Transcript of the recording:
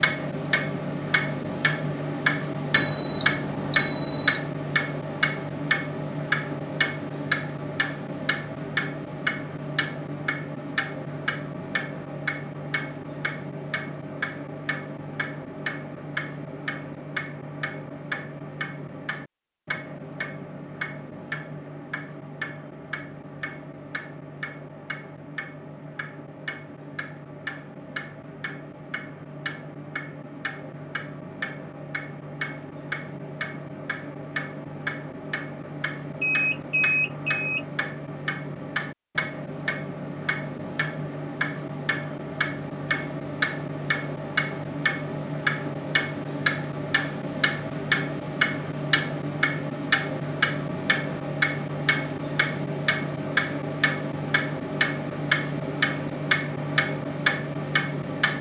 (no speech)